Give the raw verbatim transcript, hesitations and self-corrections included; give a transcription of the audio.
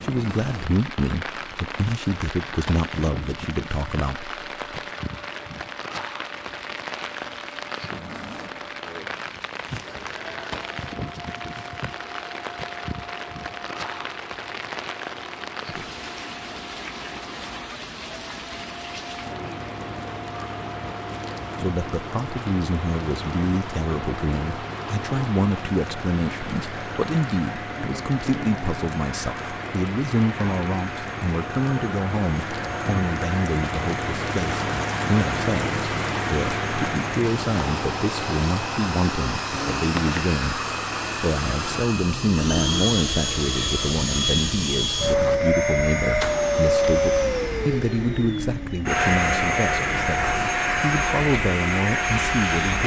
She was glad to meet me, but when she did, it was not love that she would talk about. So that the thought of losing her was really terrible to me. I tried one of two explanations, but indeed, I was completely puzzled myself. We had risen from our rocks and were turning to go home, having abandoned the hopeless place. We ourselves bore pretty clear signs that this will not be wanting if the lady is willing, for I have seldom seen a man more infatuated with a woman than he is with our beautiful neighbor. He has stated even that he would do exactly what you now suggest, said I. He would follow Barrymore and see what he did.